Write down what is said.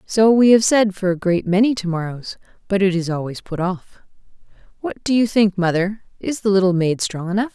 So we have said for a great many tomorrows, but it is always put off. What do you think, Mother? Is the little maid strong enough?